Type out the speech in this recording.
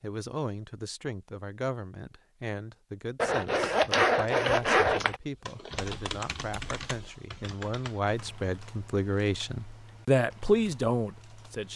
It was owing to the strength of our government and the good sense of the quiet masses of the people that it did not wrap our country in one widespread conflagration. That please don't, said